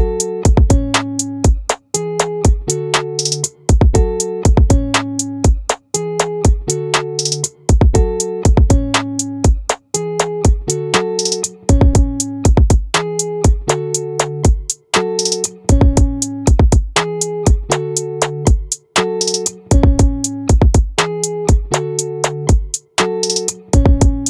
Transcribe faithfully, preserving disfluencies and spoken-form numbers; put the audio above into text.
(no speech)